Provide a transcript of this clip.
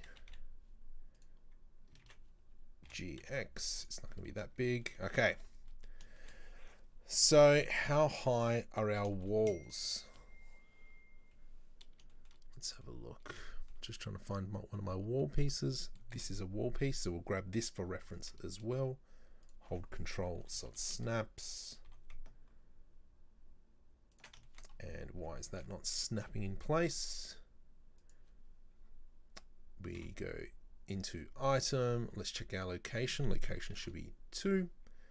GX. It's not going to be that big. Okay. So how high are our walls? Let's have a look. Just trying to find one of my wall pieces. This is a wall piece, so we'll grab this for reference as well. Hold Control so it snaps. And why is that not snapping in place? We go into item. Let's check our location. Location should be 2.